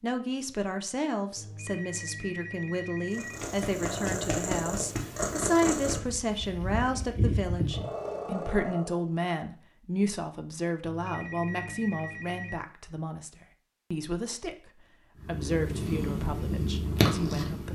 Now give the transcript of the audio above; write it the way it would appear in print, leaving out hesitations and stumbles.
"No geese but ourselves," said Mrs. Peterkin wittily, as they returned to the house. The sight of this procession roused up the village. "Impertinent old man," Miusov observed aloud, while Maximov ran back to the monastery. "These with a stick," observed Fyodor Pavlovitch, as he went up the